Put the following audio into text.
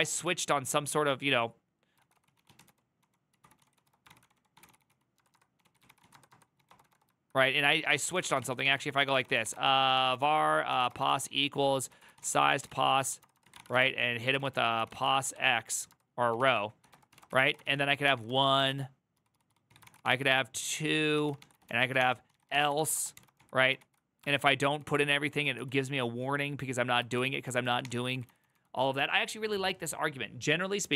I switched on some sort of, you know... Right, and I switched on something. Actually, if I go like this, var pos equals sized pos, right, and hit him with a pos x, or a row, right? And then I could have 1, I could have 2, and I could have else, right? And if I don't put in everything, it gives me a warning because I'm not doing it, because I'm not doing all of that. I actually really like this argument. Generally speaking,